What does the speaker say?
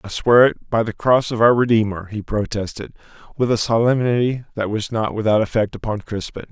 "I swear it by the cross of our Redeemer," he protested, with a solemnity that was not without effect upon Crispin.